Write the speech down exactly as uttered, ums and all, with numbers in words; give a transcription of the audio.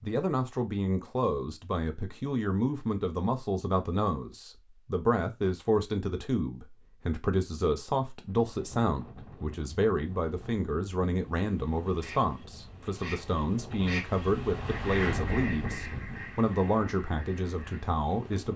the other nostril being closed by a peculiar movement of the muscles about the nose. The breath is forced into the tube, and produces a soft dulcet sound, which is varied by the fingers running at random over the stops, first of the stones being covered with thick layers of leaves. One of the larger packages of tutao is to